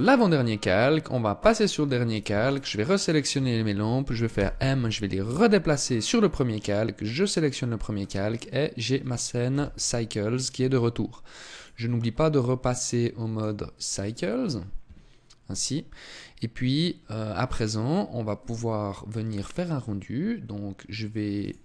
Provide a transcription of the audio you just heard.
l'avant-dernier calque, on va passer sur le dernier calque, je vais resélectionner mes lampes, je vais faire M, je vais les redéplacer sur le premier calque, je sélectionne le premier calque et j'ai ma scène Cycles qui est de retour. Je n'oublie pas de repasser au mode Cycles, ainsi. Et puis à présent, on va pouvoir venir faire un rendu, donc je vais